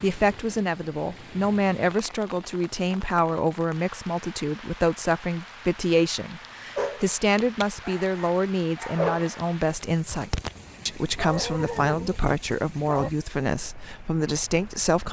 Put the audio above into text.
The effect was inevitable. No man ever struggled to retain power over a mixed multitude without suffering vitiation. His standard must be their lower needs and not his own best insight, which comes from the final departure of moral youthfulness, from the distinct self